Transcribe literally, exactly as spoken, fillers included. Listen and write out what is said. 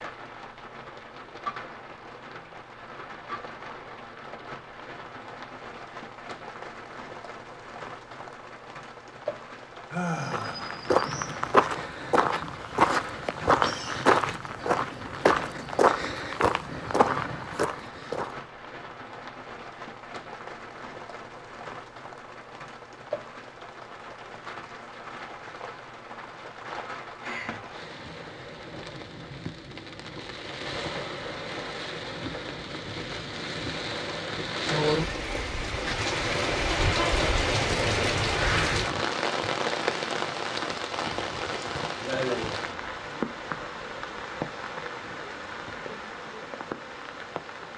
(no speech)